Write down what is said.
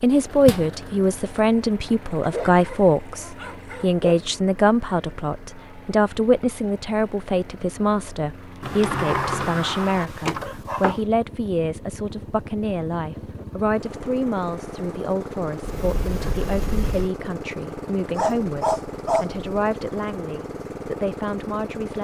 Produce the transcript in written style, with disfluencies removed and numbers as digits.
In his boyhood, he was the friend and pupil of Guy Fawkes. He engaged in the Gunpowder Plot, and after witnessing the terrible fate of his master, he escaped to Spanish America, where he led for years a sort of buccaneer life. A ride of 3 miles through the Old Forest brought them to the open, hilly country, moving homewards, and had arrived at Langley, that they found Marjorie's